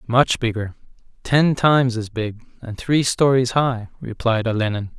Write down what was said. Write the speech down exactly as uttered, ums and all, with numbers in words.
"Much bigger, ten times as big, and three stories high," replied Olenin.